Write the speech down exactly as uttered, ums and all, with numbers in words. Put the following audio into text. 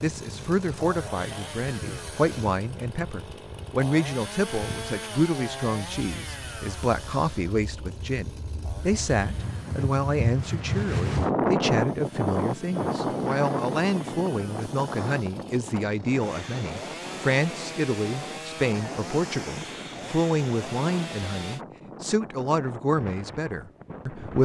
This is further fortified with brandy, white wine, and pepper. One regional tipple with such brutally strong cheese is black coffee laced with gin. They sat, and while I answered cheerily, they chatted of familiar things. While a land flowing with milk and honey is the ideal of many, France, Italy, Spain, or Portugal, flowing with wine and honey, suit a lot of gourmets better.